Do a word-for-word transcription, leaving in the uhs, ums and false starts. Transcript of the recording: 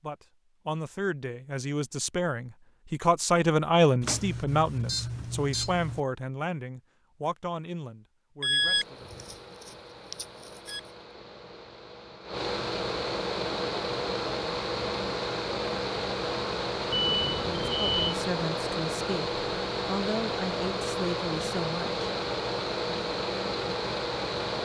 But, on the third day, as he was despairing, he caught sight of an island steep and mountainous, so he swam for it and landing, walked on inland, where he rested. Helping servants to escape, although I hate slavery so much.